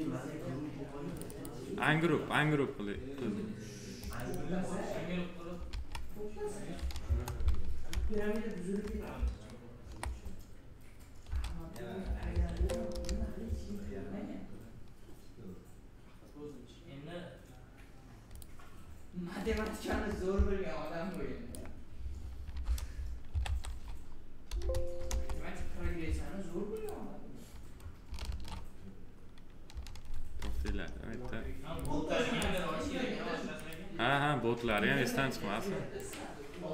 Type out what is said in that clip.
Angrup qilib. Piramida buzilib ketadi. Matematikani zo'r bilgan odam bo'ling. Matematik progressiyani zo'r bilgan odam. To'xtanglar, aytdi. Ha, botlar ham esdan chiqmasin.